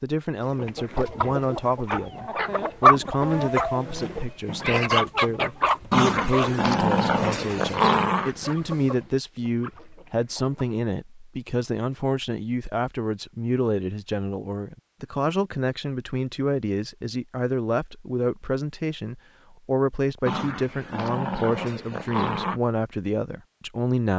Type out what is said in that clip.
The different elements are put one on top of the other. What is common to the composite picture stands out clearly, the opposing details cancel each other. It seemed to me that this view had something in it, because the unfortunate youth afterwards mutilated his genital organ. The causal connection between two ideas is either left without presentation or replaced by two different long portions of dreams, one after the other, which only now